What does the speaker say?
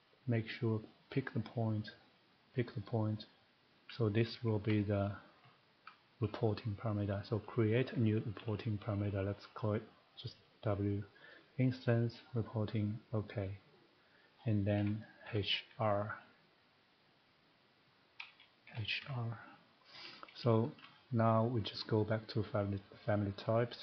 make sure pick the point. So this will be the reporting parameter. So create a new reporting parameter. Let's call it just W instance reporting. OK, and then HR. So now we just go back to family types